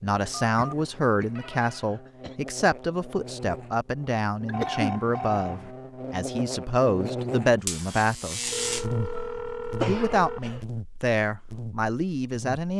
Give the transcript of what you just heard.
Not a sound was heard in the castle, except of a footstep up and down in the chamber above, as he supposed the bedroom of Athos. "Do without me. There, my leave is at an end.